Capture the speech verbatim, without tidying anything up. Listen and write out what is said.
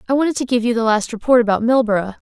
I wanted to give you the last report about Millborough.